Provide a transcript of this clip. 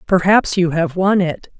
Perhaps you have won it.